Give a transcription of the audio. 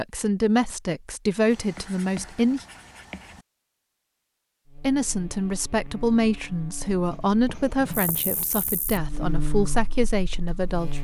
clerks and domestics devoted to the most innocent and respectable matrons who were honoured with her friendship suffered death on a false accusation of adultery.